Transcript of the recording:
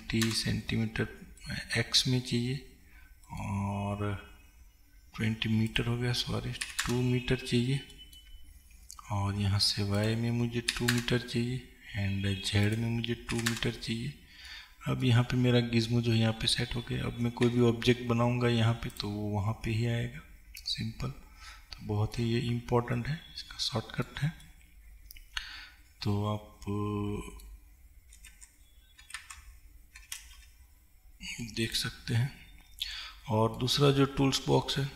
20 centimetre x में चाहिए और 20 मीटर हो गया, सॉरी 2 मीटर चाहिए और यहाँ से y में मुझे 2 मीटर चाहिए एंड z में मुझे 2 मीटर चाहिए। अब यहाँ पे मेरा गिज़्मो जो है यहाँ पे सेट हो गया। अब मैं कोई भी ऑब्जेक्ट बनाऊँगा यहाँ पे तो वो वहाँ पे ही आएगा, सिंपल। तो बहुत ही ये इम्पोर्टेंट है, इसका शॉर्टकट है। तो आप देख सकते हैं। और दूसरा जो टूल्स बॉक्स है